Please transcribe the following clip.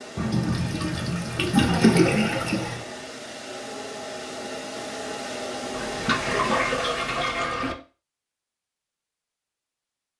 (no speech)